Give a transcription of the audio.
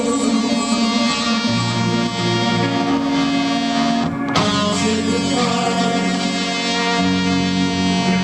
(no speech)